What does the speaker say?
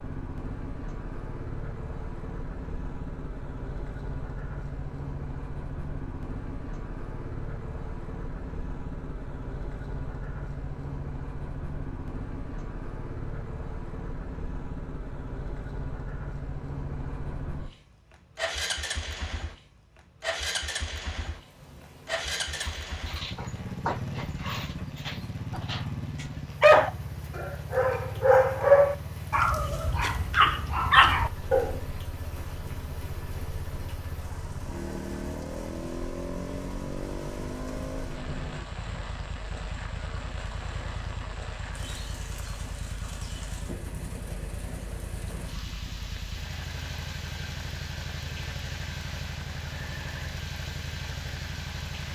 (no speech)